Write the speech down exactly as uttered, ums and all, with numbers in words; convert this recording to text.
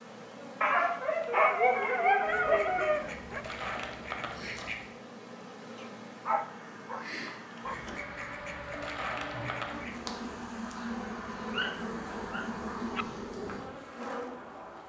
(no speech)